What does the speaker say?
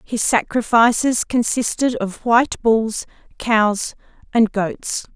His sacrifices consisted of white bulls, cows, and goats.